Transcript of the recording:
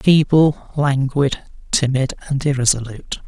feeble, languid, timid and irresolute.